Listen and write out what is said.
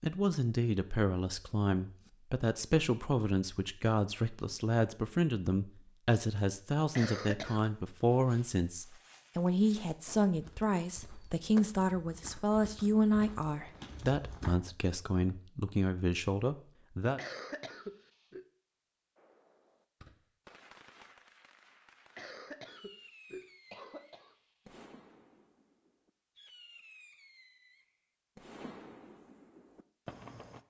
It was indeed a perilous climb, but that special Providence which guards reckless lads befriended them, as it has thousands of their kind before and since. And when he had sung it thrice, the king's daughter was as well as you and I are. That, answered Gascoyne, looking over his shoulder, that...